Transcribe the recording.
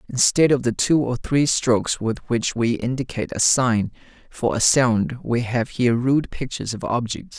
Instead of the 2 or 3 strokes with which we indicate a sign for a sound, we have here rude pictures of objects.